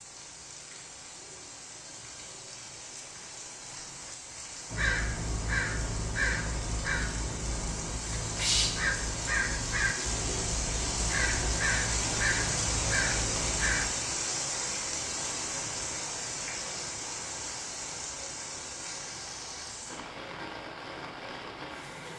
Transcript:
(no speech)